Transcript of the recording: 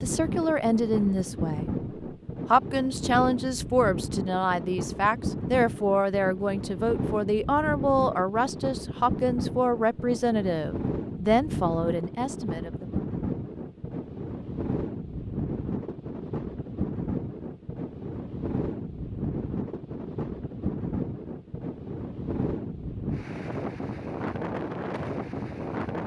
The circular ended in this way: Hopkins challenges Forbes to deny these facts. Therefore, they are going to vote for the Honorable Erastus Hopkins for representative. Then followed an estimate of the